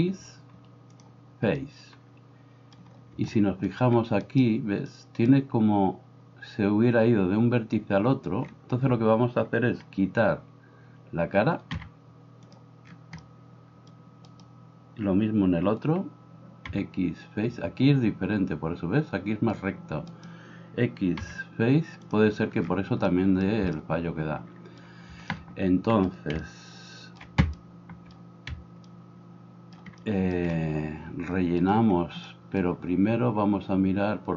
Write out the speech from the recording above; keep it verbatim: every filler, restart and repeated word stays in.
face. Y si nos fijamos aquí, ves, tiene como se hubiera ido de un vértice al otro. Entonces lo que vamos a hacer es quitar la cara, lo mismo en el otro, X face, aquí es diferente, por eso ves, aquí es más recto, X face, puede ser que por eso también dé el fallo que da. Entonces eh, rellenamos, pero primero vamos a mirar por